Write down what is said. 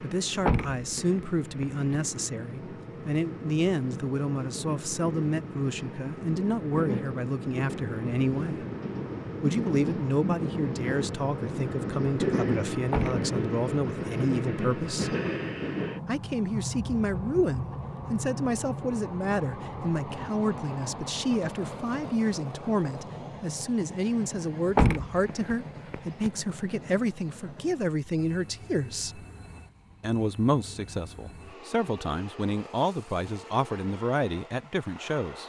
But this sharp eye soon proved to be unnecessary, and in the end the widow Morozov seldom met Grushenka and did not worry her by looking after her in any way. Would you believe it? Nobody here dares talk or think of coming to Agrafena Alexandrovna with any evil purpose. I came here seeking my ruin, and said to myself, what does it matter in my cowardliness? But she, after 5 years in torment, as soon as anyone says a word from the heart to her, it makes her forget everything, forgive everything in her tears. And was most successful, several times winning all the prizes offered in the variety at different shows.